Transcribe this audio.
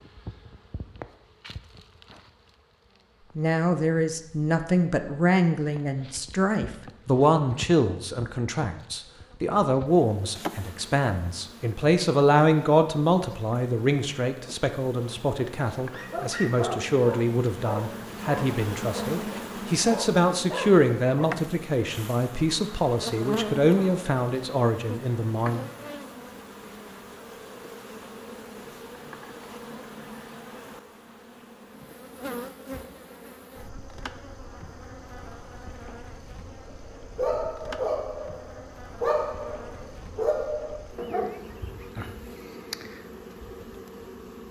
Now there is nothing but wrangling and strife. The one chills and contracts, the other warms and expands. In place of allowing God to multiply the ring-straked, speckled and spotted cattle, as he most assuredly would have done had he been trusted, he sets about securing their multiplication by a piece of policy which could only have found its origin in the mind.